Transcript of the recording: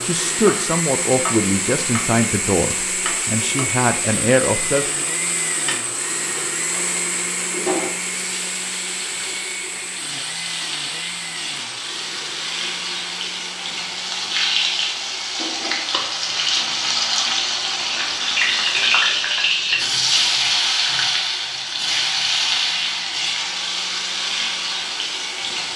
She stood somewhat awkwardly just inside the door, and she had an air of